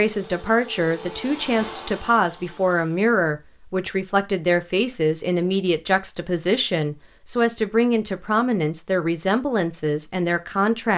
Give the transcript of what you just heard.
Grace's departure, the two chanced to pause before a mirror, which reflected their faces in immediate juxtaposition, so as to bring into prominence their resemblances and their contrasts.